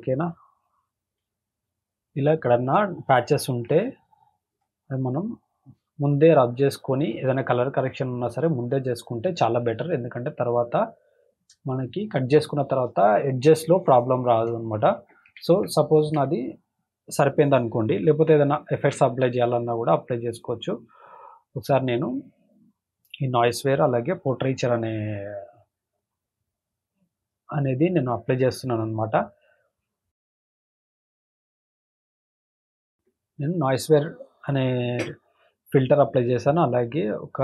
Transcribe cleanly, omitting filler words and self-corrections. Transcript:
ఓకేనా. ఇలా ఎక్కడన్నా ప్యాచెస్ ఉంటే అది మనం ముందే రబ్ చేసుకొని ఏదైనా కలర్ కరెక్షన్ ఉన్నా సరే ముందే చేసుకుంటే చాలా బెటర్. ఎందుకంటే తర్వాత మనకి కట్ చేసుకున్న తర్వాత ఎడ్జెస్లో ప్రాబ్లం రాదు అనమాట. సో సపోజ్ నాది సరిపోయింది అనుకోండి, లేకపోతే ఏదైనా ఎఫెక్ట్స్ అప్లై చేయాలన్నా కూడా అప్లై చేసుకోవచ్చు. ఒకసారి నేను ఈ నాయిస్ వేర్ అలాగే పోర్ట్రైచర్ అనేది నేను అప్లై చేస్తున్నాను అనమాట. నేను నాయిస్ వేర్ అనే ఫిల్టర్ అప్లై చేశాను, అలాగే ఒక